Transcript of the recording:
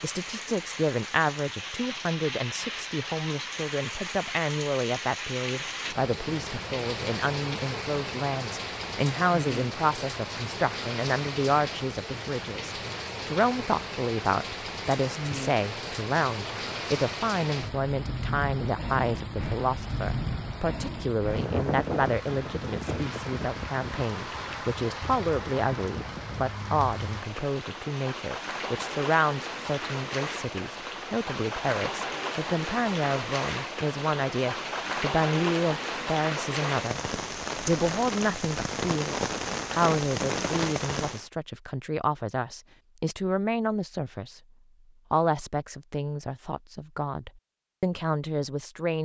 The statistics give an average of 260 homeless children picked up annually at that period by the police patrols in unenclosed lands, in houses in process of construction, and under the arches of the bridges. To roam thoughtfully about, that is to say, to lounge, is a fine employment of time in the eyes of the philosopher, particularly in that rather illegitimate species of campaign, which is tolerably ugly, but odd and composed of two natures, which surrounds certain great cities, notably Paris. The Campagna of Rome is one idea, the banlieue of Paris is another. We behold nothing but fields, houses, or trees, and what a stretch of country offers us is to remain on the surface. All aspects of things are thoughts of God. Encounters with strange